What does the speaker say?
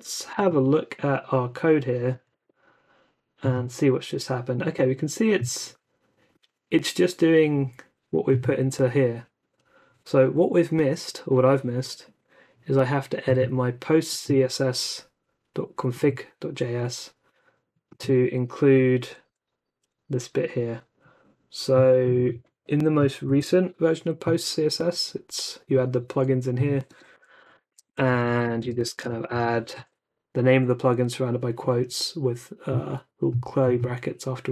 let's have a look at our code here and see what's just happened. Okay, we can see it's just doing what we put into here. So what we've missed, or what I've missed, is I have to edit my postcss.config.js to include this bit here. So in the most recent version of PostCSS, you add the plugins in here, and you just kind of add the name of the plugin surrounded by quotes with little curly brackets after